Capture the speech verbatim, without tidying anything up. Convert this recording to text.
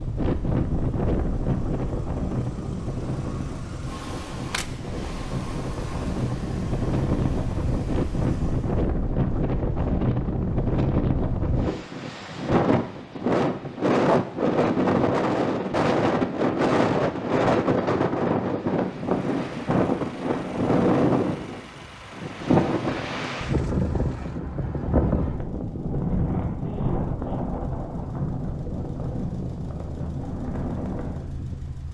(no speech)